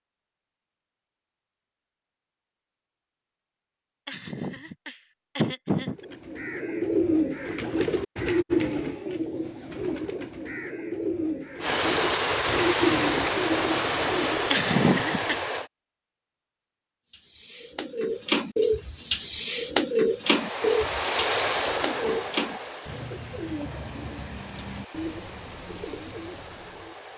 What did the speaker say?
(no speech)